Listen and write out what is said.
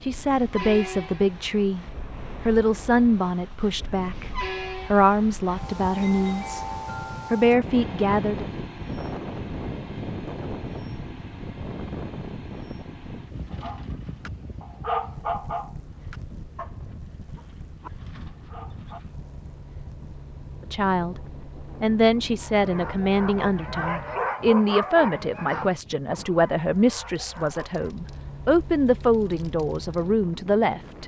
She sat at the base of the big tree, her little sunbonnet pushed back, her arms locked about her knees, her bare feet gathered. Child, and then she said in a commanding undertone, "In the affirmative, my question as to whether her mistress was at home. Open the folding doors of a room to the left,